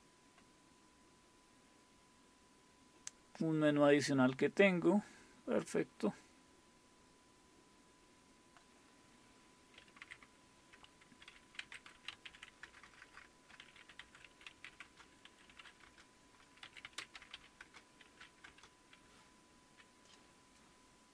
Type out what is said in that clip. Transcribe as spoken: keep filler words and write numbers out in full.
un menú adicional que tengo. Perfecto.